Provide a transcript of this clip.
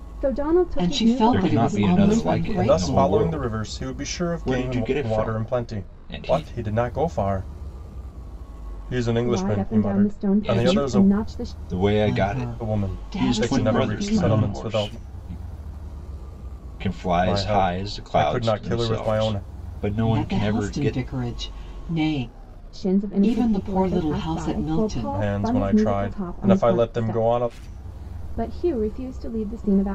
So Donald took and she felt that it was almost like it. Thus, following the rivers, he would be sure of game and water in plenty. But he did not go far. He's an Englishman, he muttered. And the others are the way I got it. A woman. They can never reach settlements without. Can fly as high as the clouds. I could not kill her with my own. But no one can ever get vicarage. Nay, even the poor little house at Milton. Hands when I tried, and if I let them go on up. But Hugh refused to leave the scene of